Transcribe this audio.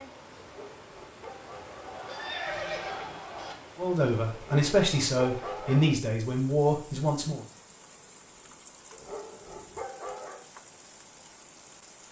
World over, and especially so in these days when war is once more